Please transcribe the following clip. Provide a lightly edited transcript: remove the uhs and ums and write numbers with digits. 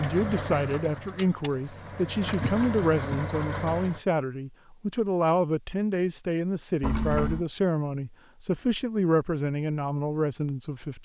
Jude decided, after inquiry, that she should come into residence on the following Saturday, which would allow of a 10 days' stay in the city prior to the ceremony, sufficiently representing a nominal residence of 15 days.